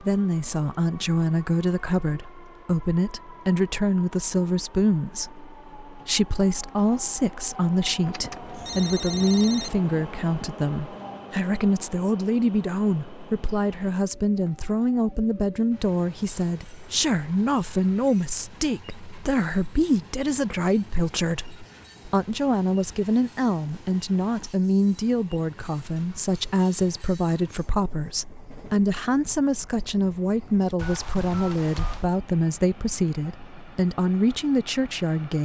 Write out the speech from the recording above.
Then they saw Aunt Joanna go to the cupboard, open it, and return with the silver spoons. She placed all 6 on the sheet, and with a lean finger counted them. "I reckon it's the old lady be down," replied her husband, and throwing open the bedroom door, he said, "Sure enough, and no mistake. There her be, dead as a dried pilchard." Aunt Joanna was given an elm, and not a mean deal board coffin, such as is provided for paupers, and a handsome escutcheon of white metal was put on the lid about them as they proceeded, and on reaching the churchyard gate